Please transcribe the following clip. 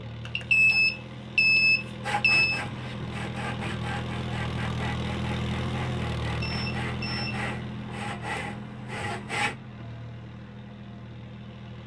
(no speech)